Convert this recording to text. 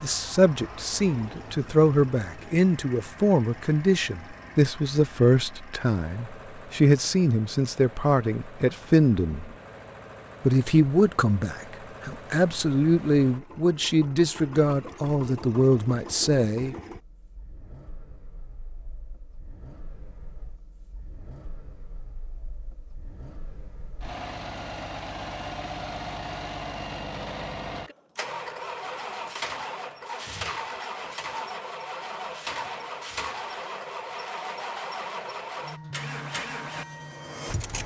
The subject seemed to throw her back into a former condition. This was the first time she had seen him since their parting at Findon. But if he would come back, how absolutely would she disregard all that the world might say?